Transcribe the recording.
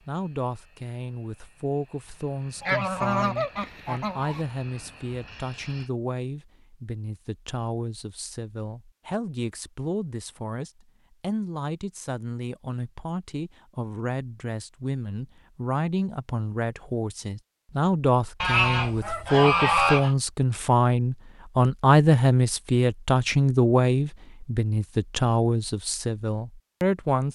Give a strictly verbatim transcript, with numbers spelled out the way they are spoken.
Now doth Cain with fork of thorns confine on either hemisphere, touching the wave beneath the towers of Seville. Helgi explored this forest and lighted suddenly on a party of red-dressed women riding upon red horses. Now doth Cain with fork of thorns confine on either hemisphere, touching the wave beneath the towers of Seville. At once